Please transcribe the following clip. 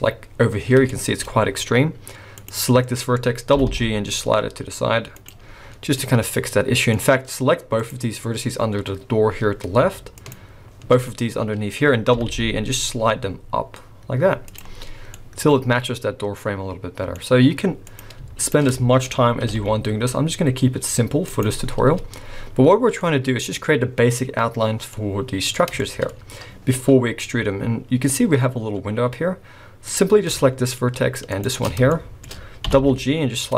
like over here, you can see it's quite extreme. Select this vertex, double G, and just slide it to the side, just to kind of fix that issue. In fact, select both of these vertices under the door here at the left, both of these underneath here, and double G, and just slide them up like that, till it matches that door frame a little bit better. So you can spend as much time as you want doing this. I'm just going to keep it simple for this tutorial. But what we're trying to do is just create a basic outline for these structures here before we extrude them. And you can see we have a little window up here. Simply just select this vertex and this one here, double G, and just slide